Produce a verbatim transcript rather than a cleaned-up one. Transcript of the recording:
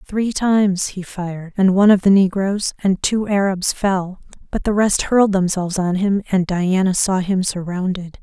Three times he fired, and one of the Negroes and two Arabs fell, but the rest hurled themselves on him, and Diana saw him surrounded.